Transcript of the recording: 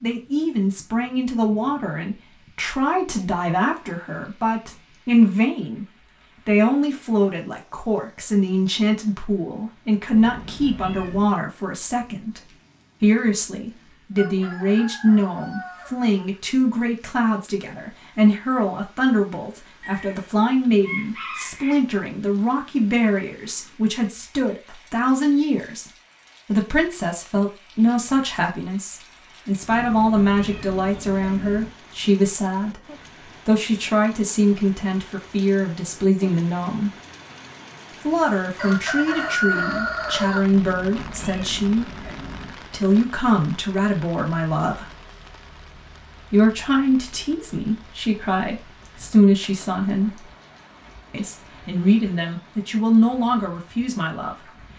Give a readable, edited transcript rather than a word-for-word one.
They even sprang into the water and tried to dive after her, but in vain; they only floated like corks in the enchanted pool, and could not keep under water for a second. Furiously did the enraged gnome fling 2 great clouds together, and hurl a thunderbolt after the flying maiden, splintering the rocky barriers which had stood 1,000 years. But the princess felt no such happiness. In spite of all the magic delights around her, she was sad, though she tried to seem content for fear of displeasing the gnome. "Flutter from tree to tree, chattering bird," said she, "till you come to Ratibor, my love." "You are trying to tease me," she cried, as soon as she saw him, "and read in them that you will no longer refuse my love.